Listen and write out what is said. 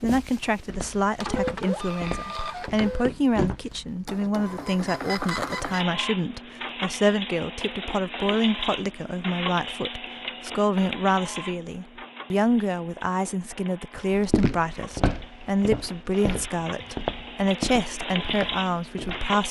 Then I contracted a slight attack of influenza, and in poking around the kitchen, doing one of the things I oughtn't at the time I shouldn't, a servant girl tipped a pot of boiling hot liquor over my right foot, scalding it rather severely. A young girl with eyes and skin of the clearest and brightest, and lips of brilliant scarlet, and a chest and pair of arms which would pass